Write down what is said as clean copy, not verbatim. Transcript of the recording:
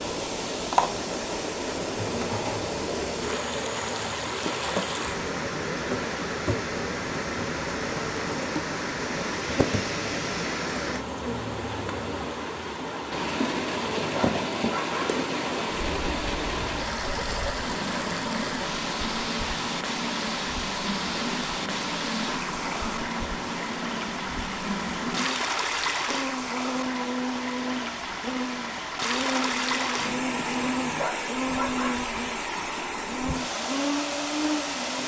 (no speech)